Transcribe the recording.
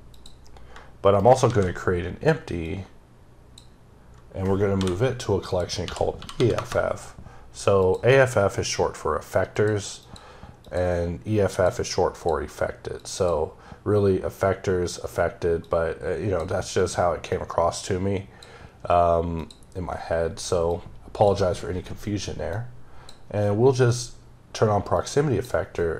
But I'm also going to create an empty, and we're going to move it to a collection called EFF. So AFF is short for effectors, and EFF is short for affected. So really effectors, affected, but you know, that's just how it came across to me in my head. So apologize for any confusion there. And we'll just turn on proximity effector